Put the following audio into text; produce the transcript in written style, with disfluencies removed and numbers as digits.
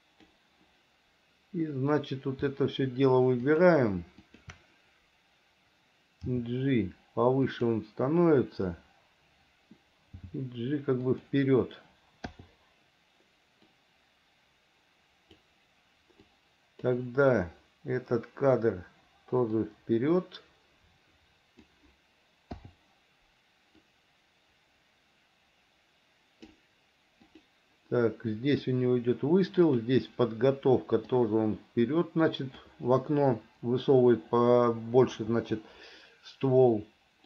И значит вот это все дело выбираем. G повыше он становится. И G как бы вперед. Тогда этот кадр тоже вперед. Так, здесь у него идет выстрел, здесь подготовка, тоже он вперед, значит, в окно высовывает побольше, значит, ствол.